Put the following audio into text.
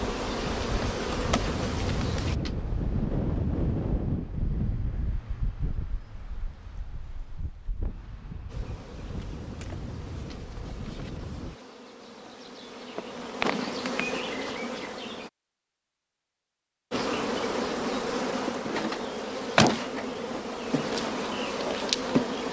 (no speech)